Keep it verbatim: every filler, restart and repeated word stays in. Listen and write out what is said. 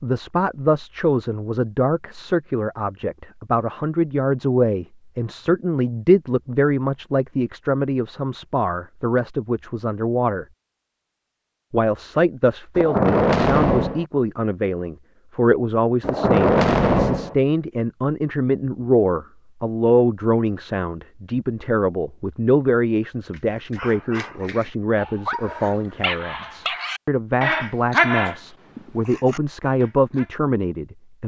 The spot thus chosen was a dark, circular object, about a hundred yards away, and certainly did look very much like the extremity of some spar, the rest of which was under water. While sight thus failed me, sound was equally unavailing, for it was always the same, a sustained and unintermittent roar, a low, droning sound, deep and terrible, with no variations of dashing breakers, or rushing rapids, or falling cataracts. A vast black mass, where the open sky above me terminated,